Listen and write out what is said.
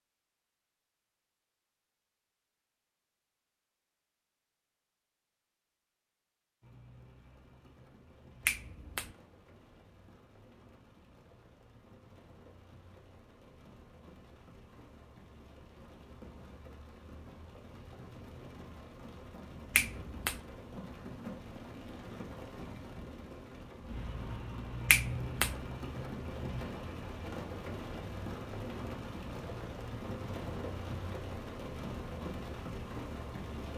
(no speech)